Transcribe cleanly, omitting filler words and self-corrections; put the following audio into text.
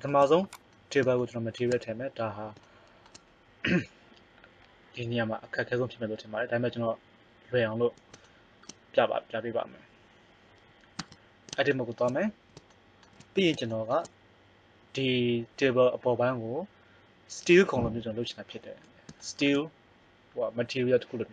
Amazon table with material template daha in Yama Kakazon to my dimensional rayon look Jabba Jabba. I did Mokutome being Genoga the table of Bobango steel column is on Lucina Peter. Steel what material to